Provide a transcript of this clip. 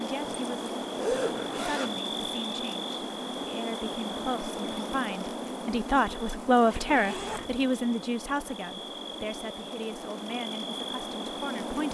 Gatsby was asleep. Suddenly, the scene changed. The air became close and confined, and he thought, with a glow of terror, that he was in the Jew's house again. There sat the hideous old man in his accustomed corner, pointing